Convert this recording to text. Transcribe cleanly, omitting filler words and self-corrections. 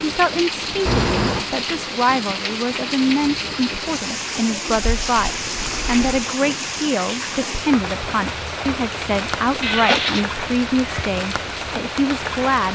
He felt instinctively that this rivalry was of immense importance in his brother's life, and that a great deal depended upon it. He had said outright on the previous day that he was glad